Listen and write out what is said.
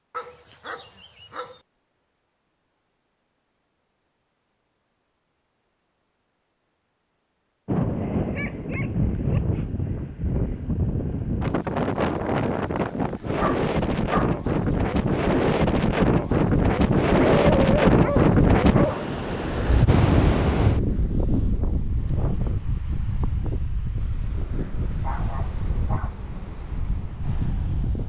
(no speech)